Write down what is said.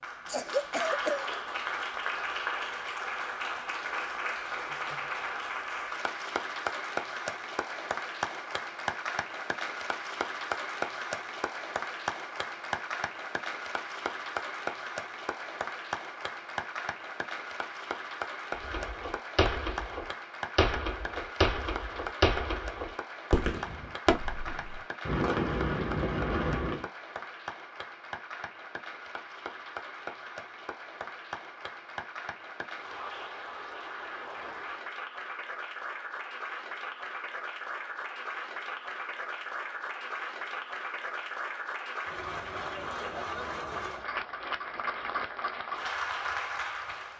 (no speech)